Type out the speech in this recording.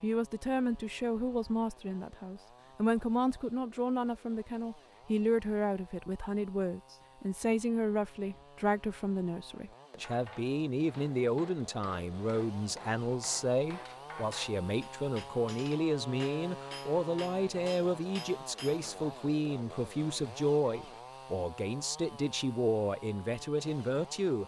He was determined to show who was master in that house, and when commands could not draw Nanna from the kennel, he lured her out of it with honeyed words, and seizing her roughly, dragged her from the nursery. Which have been, even in the olden time, Roden's annals say, was she a matron of Cornelia's mien, or the light air of Egypt's graceful queen, profuse of joy? Or 'gainst it did she war, inveterate in virtue,